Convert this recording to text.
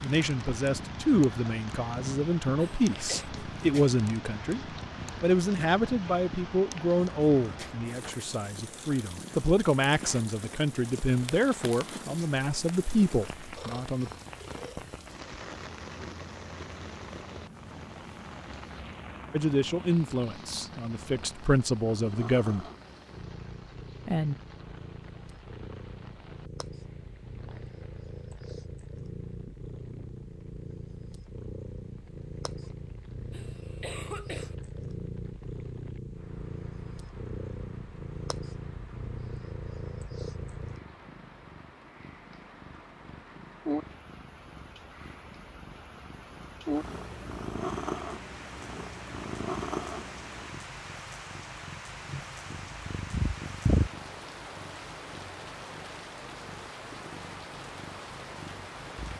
The nation possessed two of the main causes of internal peace. It was a new country, but it was inhabited by a people grown old in the exercise of freedom. The political maxims of the country depend, therefore, on the mass of the people, not on the... prejudicial influence on the fixed principles of the government. And